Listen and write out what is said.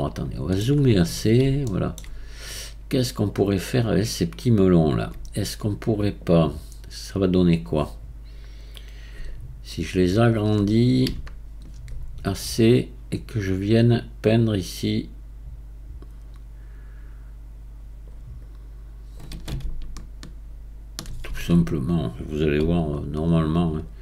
Attendez, on va zoomer assez, voilà. Qu'est-ce qu'on pourrait faire avec ces petits melons là? Est-ce qu'on pourrait pas, ça va donner quoi si je les agrandis assez et que je vienne peindre ici? Tout simplement, vous allez voir normalement, hein.